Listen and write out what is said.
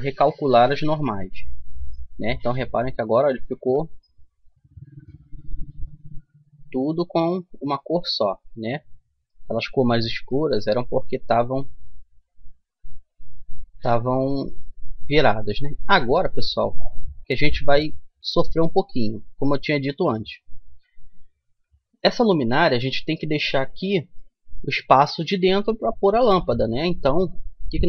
recalcular as normais, né? Então reparem que agora ele ficou tudo com uma cor só, né? Aquelas cores mais escuras eram porque estavam viradas, né? Agora, pessoal, que a gente vai sofrer um pouquinho, como eu tinha dito antes. Essa luminária a gente tem que deixar aqui o espaço de dentro para pôr a lâmpada, né? Então, o que